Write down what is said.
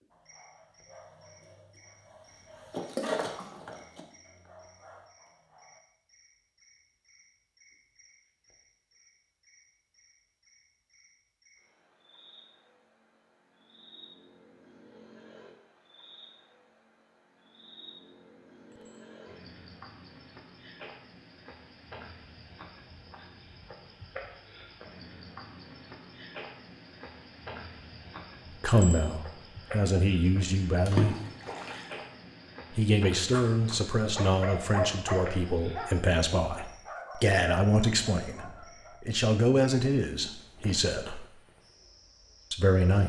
Come now, hasn't he used you badly? He gave a stern, suppressed nod of friendship to our people and passed by. Gad, I want to explain. It shall go as it is, he said. It's very nice.